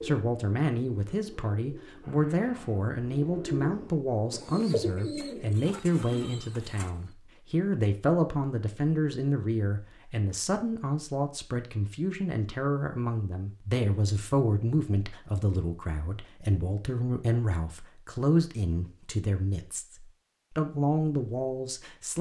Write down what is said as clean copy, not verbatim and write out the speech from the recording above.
Sir Walter Manny, with his party, were therefore enabled to mount the walls unobserved and make their way into the town. Here they fell upon the defenders in the rear, and the sudden onslaught spread confusion and terror among them. There was a forward movement of the little crowd, and Walter and Ralph closed in to their midst. Along the walls,